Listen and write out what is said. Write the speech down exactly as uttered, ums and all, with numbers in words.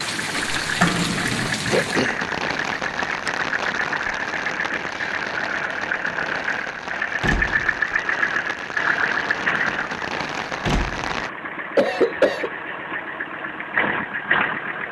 (no speech)